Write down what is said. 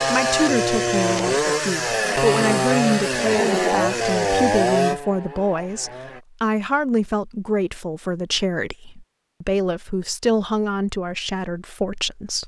My tutor took me on a few, but when I heard him declare the fact in the pupil room before the boys, I hardly felt grateful for the charity. The bailiff who still hung on to our shattered fortunes.